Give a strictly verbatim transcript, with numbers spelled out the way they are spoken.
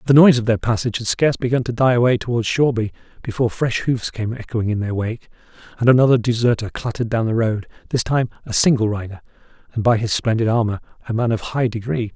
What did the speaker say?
The noise of their passage had scarce begun to die away towards Shoreby before fresh hoofs came echoing in their wake, and another deserter clattered down the road, this time a single rider, and by his splendid armour a man of high degree,